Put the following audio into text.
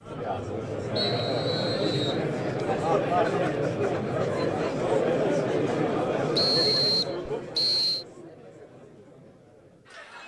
(no speech)